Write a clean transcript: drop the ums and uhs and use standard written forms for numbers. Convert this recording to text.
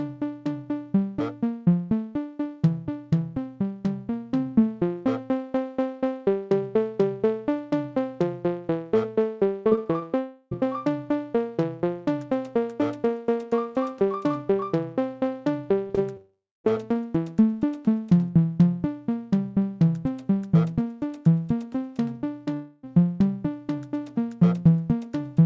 (no speech)